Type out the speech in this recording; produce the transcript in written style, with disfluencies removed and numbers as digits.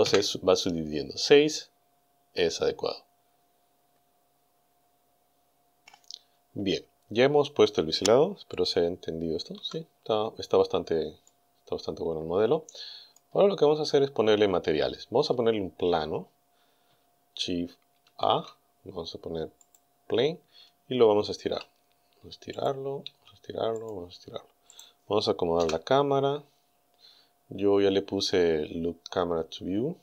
Entonces va subdividiendo. 6 es adecuado. Bien, ya hemos puesto el biselado. Espero se haya entendido esto. Sí, está bastante bueno el modelo. Ahora lo que vamos a hacer es ponerle materiales. Vamos a ponerle un plano. Shift A. Vamos a poner plane. Y lo vamos a estirar. Vamos a estirarlo, vamos a estirarlo, vamos a estirarlo. Vamos a acomodar la cámara. Yo ya le puse Look Camera to View.